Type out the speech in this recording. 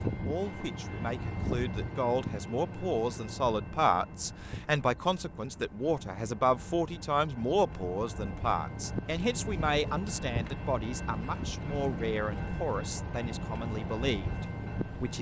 all which we may conclude that gold has more pores than solid parts, and by consequence that water has above 40 times more pores than parts. And hence we may understand that bodies are much more rare and porous than is commonly believed, which